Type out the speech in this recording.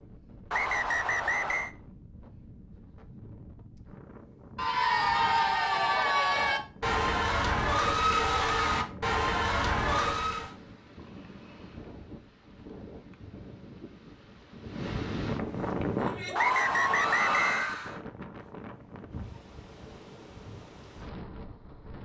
(no speech)